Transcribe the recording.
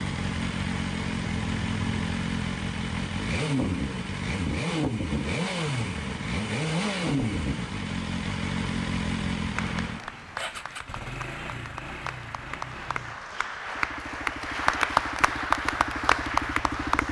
(no speech)